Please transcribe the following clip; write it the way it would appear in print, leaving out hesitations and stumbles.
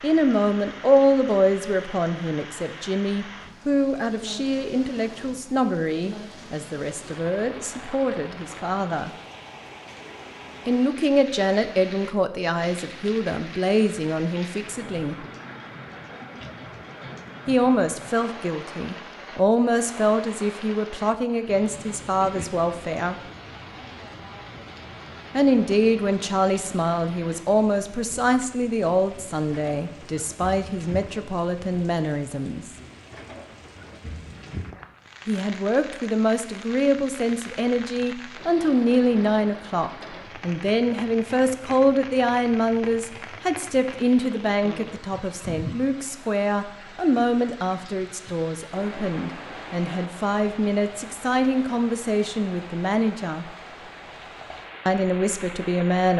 In a moment, all the boys were upon him except Jimmy, who, out of sheer intellectual snobbery, as the rest averred, supported his father. In looking at Janet, Edwin caught the eyes of Hilda blazing on him fixedly. He almost felt guilty, almost felt as if he were plotting against his father's welfare. And indeed, when Charlie smiled, he was almost precisely the old Sunday, despite his metropolitan mannerisms. He had worked with a most agreeable sense of energy until nearly 9 o'clock, and then, having first called at the ironmonger's, had stepped into the bank at the top of St. Luke's Square a moment after its doors opened, and had 5 minutes' exciting conversation with the manager. And in a whisper to be a man